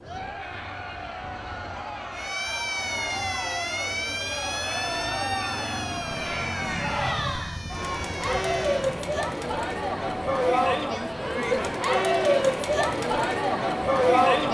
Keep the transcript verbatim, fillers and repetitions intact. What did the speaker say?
(no speech)